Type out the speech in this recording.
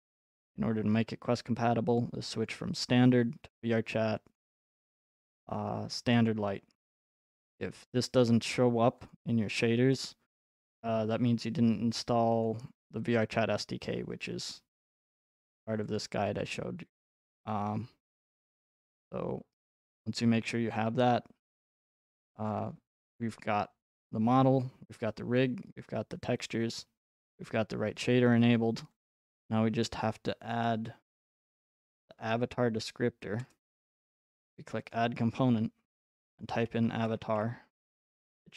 In order to make it Quest compatible, is switch from standard to VRChat standard light. If this doesn't show up in your shaders, that means you didn't install the VRChat SDK, which is part of this guide I showed you. So once you make sure you have that, we've got the model, we've got the rig, we've got the textures, we've got the right shader enabled. Now we just have to add the avatar descriptor. We click add component and type in avatar. It